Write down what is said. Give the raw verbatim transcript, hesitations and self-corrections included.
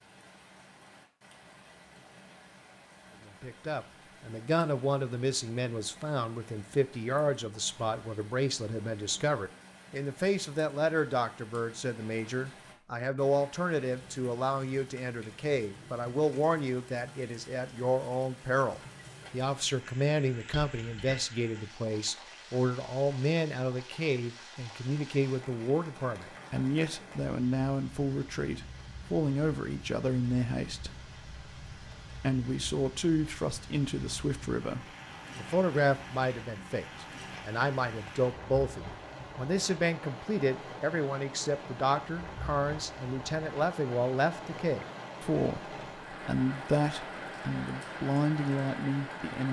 Picked up, and the gun of one of the missing men was found within fifty yards of the spot where the bracelet had been discovered. In the face of that letter, Doctor Bird, said the major, I have no alternative to allowing you to enter the cave, but I will warn you that it is at your own peril. The officer commanding the company investigated the place, ordered all men out of the cave, and communicated with the War Department. And yet they were now in full retreat, falling over each other in their haste. And we saw two thrust into the swift river. The photograph might have been faked, and I might have doped both of you. When this had been completed, everyone except the doctor, Carnes, and Lieutenant Leffingwell left the cave. Four, and that, and the blinding lightning, the enemy